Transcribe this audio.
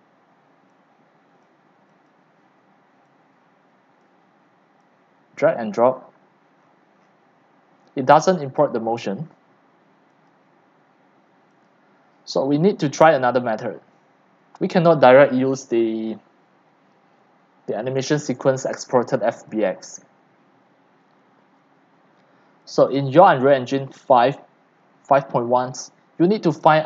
Drag and drop. It doesn't import the motion. So we need to try another method. We cannot directly use the animation sequence exported FBX. So in your Unreal Engine 5.1, you need to find